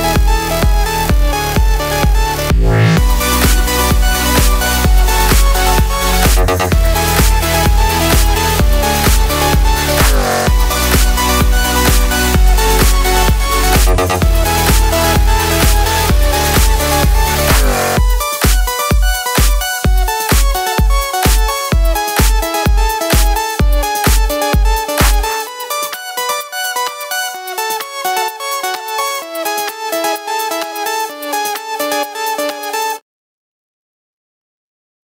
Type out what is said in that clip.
(no speech)